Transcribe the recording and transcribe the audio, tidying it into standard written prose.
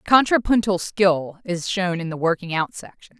Contrapuntal skill is shown in the working out section.